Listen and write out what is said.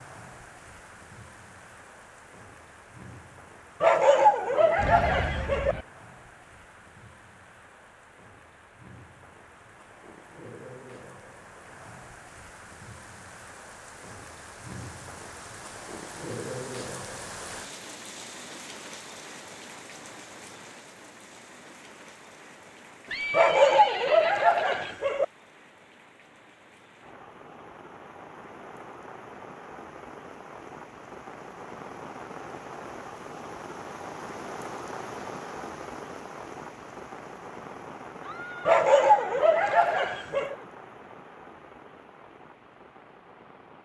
(no speech)